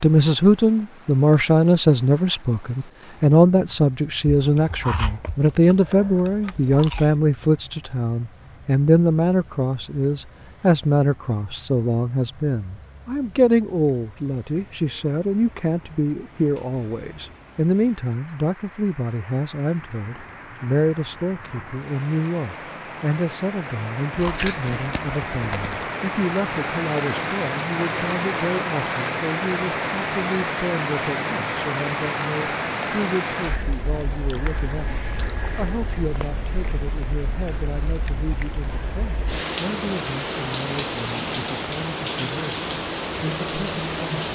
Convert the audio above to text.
To Mrs. Houghton, the Marchioness has never spoken, and on that subject she is inexorable. But at the end of February, the young family flits to town, and then the Manor Cross is as Manor Cross so long has been. "I am getting old, Letty," she said, "and you can't be here always." In the meantime, Dr. Fleabody has, I am told, married a storekeeper in New York, and has settled down into a good mother of a family. If you left it till I was 12, you would find it very awesome, for you would have to leave Bournemouth at once, and I don't know who would take you while you were looking at it. I hope you have not taken it in your head that I meant to leave you independent. One of the events in marriage life is the time to be married, and the person